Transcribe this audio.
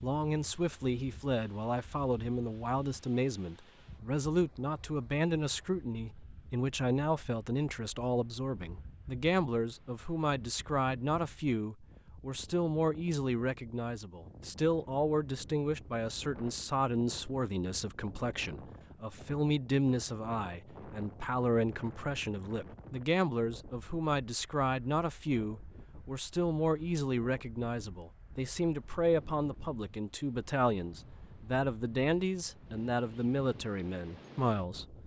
Long and swiftly he fled, while I followed him in the wildest amazement, resolute not to abandon a scrutiny in which I now felt an interest all absorbing. The gamblers, of whom I descried not a few, were still more easily recognizable. Still all were distinguished by a certain sodden swarthiness of complexion, a filmy dimness of eye, and pallor and compression of lip. The gamblers, of whom I descried not a few, were still more easily recognizable. They seemed to prey upon the public in two battalions, that of the dandies and that of the military men. Miles.